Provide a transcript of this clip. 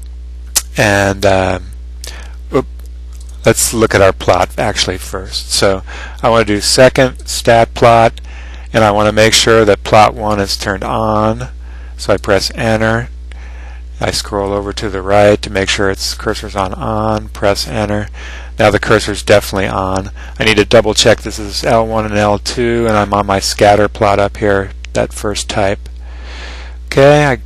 And let's look at our plot actually first. So I want to do second stat plot, and I want to make sure that plot 1 is turned on. So I press enter. I scroll over to the right to make sure its cursor's on, press enter. Now the cursor's definitely on. I need to double check this is L1 and L2, and I'm on my scatter plot up here, that first type. Okay, I